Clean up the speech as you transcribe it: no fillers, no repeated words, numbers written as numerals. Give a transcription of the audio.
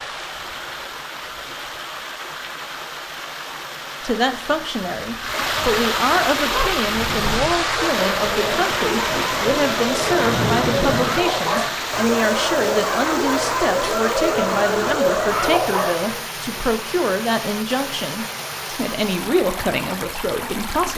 to that functionary, but we are of opinion that the moral feeling of the country would have been served by the publication, and we are sure that undue steps were taken by the member for Tankerville to procure that injunction. Had any real cutting of the throat been possible,